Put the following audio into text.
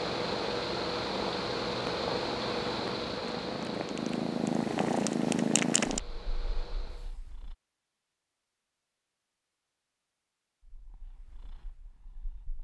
(no speech)